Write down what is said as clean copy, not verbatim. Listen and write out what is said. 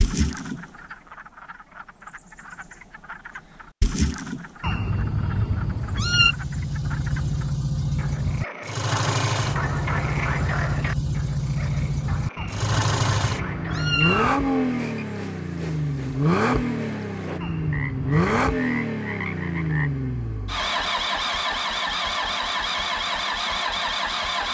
(no speech)